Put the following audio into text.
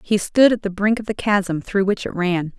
He stood at the brink of the chasm through which it ran.